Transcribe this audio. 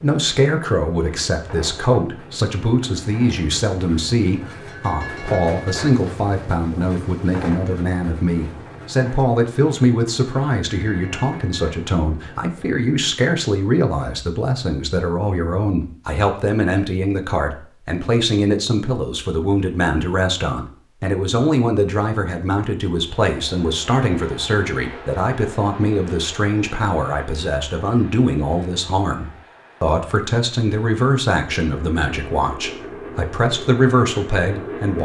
No scarecrow would accept this coat. Such boots as these you seldom see. Ah, Paul, a single 5-pound note would make another man of me. Said Paul, it fills me with surprise to hear you talk in such a tone. I fear you scarcely realize the blessings that are all your own. I helped them in emptying the cart and placing in it some pillows for the wounded man to rest on. And it was only when the driver had mounted to his place and was starting for the surgery that I bethought me of the strange power I possessed of undoing all this harm. Thought for testing the reverse action of the magic watch. I pressed the reversal peg and